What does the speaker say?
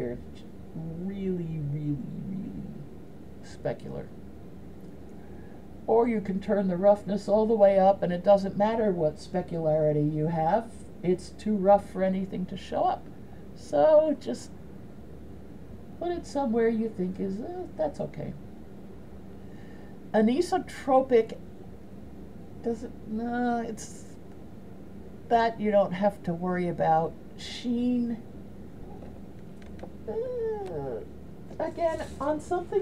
really, really, really specular. Or you can turn the roughness all the way up, and it doesn't matter what specularity you have. It's too rough for anything to show up. So just put it somewhere you think is, that's okay. Anisotropic, no, it's that you don't have to worry about. Sheen, again, on something